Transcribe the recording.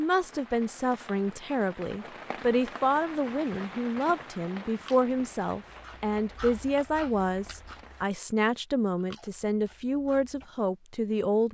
He must have been suffering terribly, but he thought of the women who loved him before himself, and busy as I was, I snatched a moment to send a few words of hope to the old